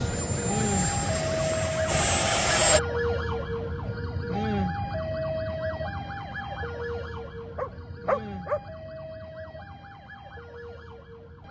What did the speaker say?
(no speech)